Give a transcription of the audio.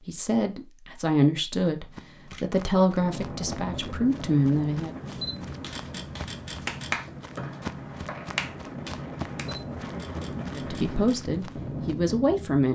He said, as I understood, that the telegraphic dispatch proved to him that he had... to be posted, he was away from it.